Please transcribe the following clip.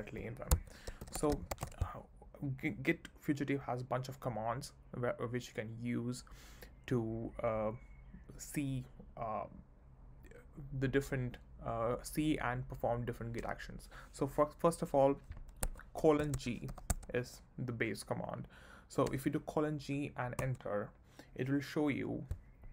directly in Vim. So Git Fugitive has a bunch of commands which you can use to see the different see and perform different Git actions. So first of all, :G is the base command. So if you do :G and enter, it will show you